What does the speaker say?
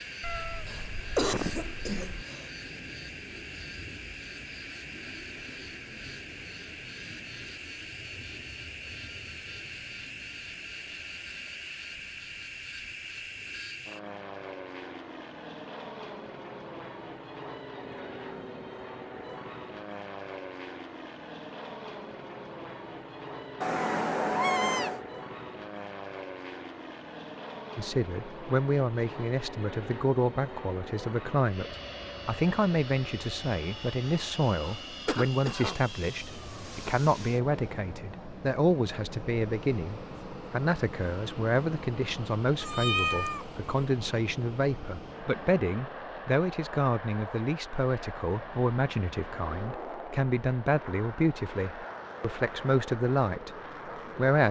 Considered when we are making an estimate of the good or bad qualities of a climate. I think I may venture to say that in this soil, when once established, it cannot be eradicated. There always has to be a beginning, and that occurs wherever the conditions are most favourable for condensation of vapour. But bedding, though it is gardening of the least poetical or imaginative kind, can be done badly or beautifully, reflects most of the light, whereas